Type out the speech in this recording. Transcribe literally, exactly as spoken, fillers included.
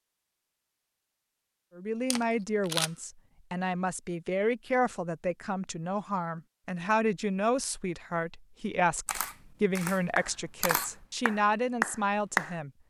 Really my dear ones, and I must be very careful that they come to no harm. And how did you know, sweetheart? He asked, giving her an extra kiss. She nodded and smiled to him,